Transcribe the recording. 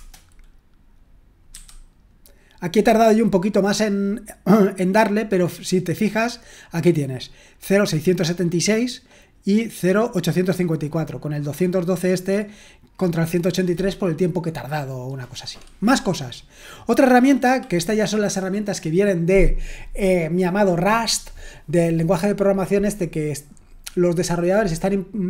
Aquí he tardado yo un poquito más en darle, pero si te fijas, aquí tienes 0,676 y 0,854, con el 212 este contra el 183 por el tiempo que he tardado o una cosa así. Más cosas. Otra herramienta, que estas ya son las herramientas que vienen de mi amado Rust, del lenguaje de programación este que los desarrolladores están